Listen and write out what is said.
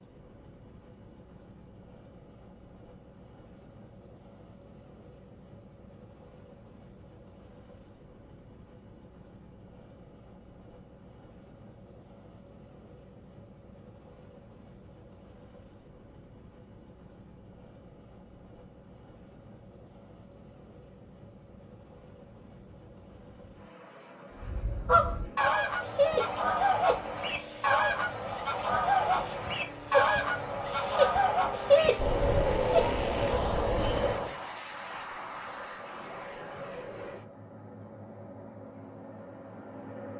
(no speech)